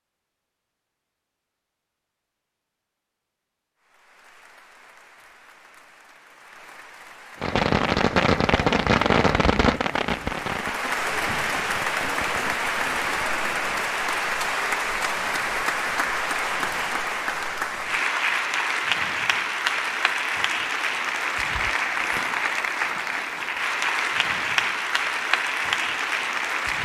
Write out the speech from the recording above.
(no speech)